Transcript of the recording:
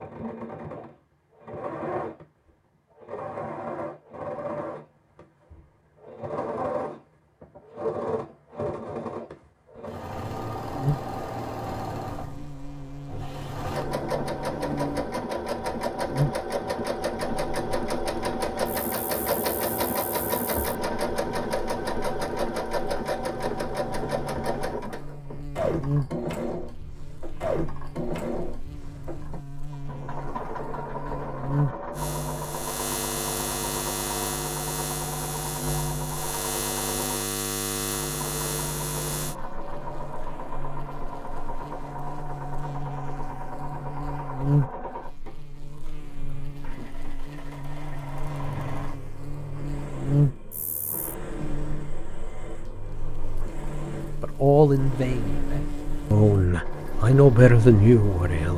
But all in vain. I know better than you, Ariella.